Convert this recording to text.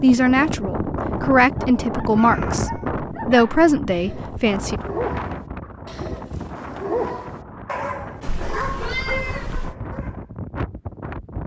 These are natural, correct and typical marks, though present-day fancied.